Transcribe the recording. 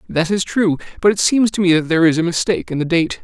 That is true, but it seems to me that there is a mistake in the date.